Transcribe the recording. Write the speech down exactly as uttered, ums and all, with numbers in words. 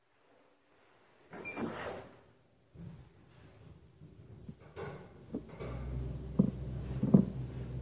(no speech)